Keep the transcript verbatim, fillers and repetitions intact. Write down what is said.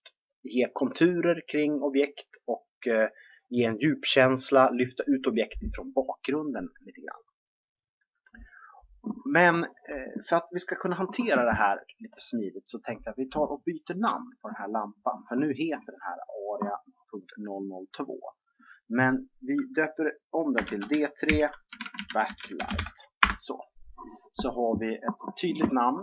ge konturer kring objekt och eh, ge en djupkänsla, lyfta ut objektet från bakgrunden lite grann. Men eh, för att vi ska kunna hantera det här lite smidigt så tänkte jag att vi tar och byter namn på den här lampan. För nu heter den här Aria punkt noll noll två. Men vi döper om den till D tre Backlight. Så, så har vi ett tydligt namn.